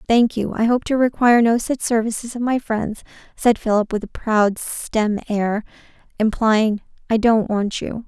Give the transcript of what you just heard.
"Thank you. I hope to require no such services of my friends," said Philip with a proud, stern air, implying, "I don't want you."